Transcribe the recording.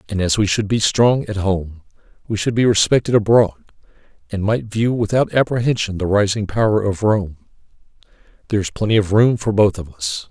And as we should be strong at home, we should be respected abroad, and might view without apprehension the rising power of Rome. There is plenty of room for both of us.